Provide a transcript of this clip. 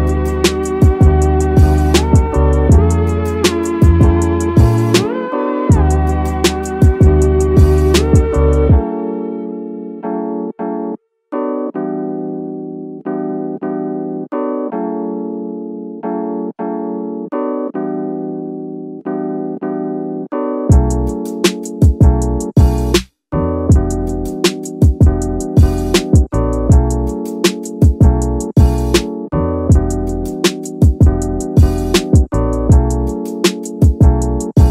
(no speech)